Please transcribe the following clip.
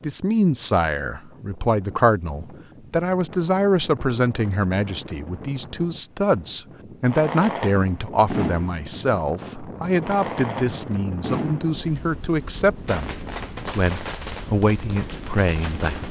"This means, sire," replied the cardinal, "that I was desirous of presenting Her Majesty with these 2 studs, and that not daring to offer them myself, I adopted this means of inducing her to accept them." It's when awaiting its prey in the back of